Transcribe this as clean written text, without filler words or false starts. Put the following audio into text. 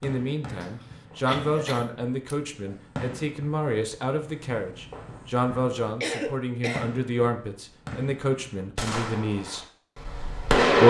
In the meantime, Jean Valjean and the coachman had taken Marius out of the carriage, Jean Valjean supporting him under the armpits and the coachman under the knees.